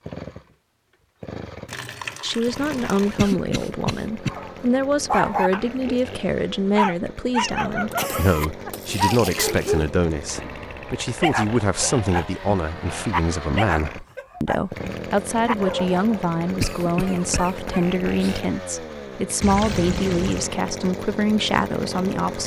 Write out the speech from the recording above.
She was not an uncomely old woman, and there was about her a dignity of carriage and manner that pleased Alan. No, she did not expect an Adonis, but she thought he would have something of the honour and feelings of a man. Outside of which a young vine was glowing in soft, tender green tints, its small, dainty leaves casting quivering shadows on the opposite